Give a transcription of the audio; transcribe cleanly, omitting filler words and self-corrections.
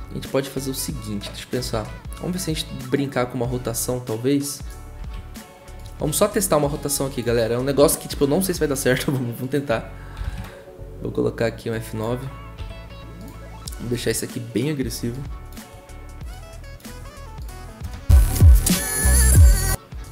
a gente pode fazer o seguinte, deixa eu pensar. Vamos ver se a gente brincar com uma rotação, talvez. Vamos só testar uma rotação aqui, galera. É um negócio que, tipo, eu não sei se vai dar certo. Vamos tentar. Vou colocar aqui um F9. Vamos deixar isso aqui bem agressivo.